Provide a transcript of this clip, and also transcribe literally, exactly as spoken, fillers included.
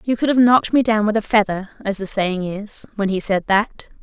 You could have knocked me down with a feather, as the saying is, when he said that.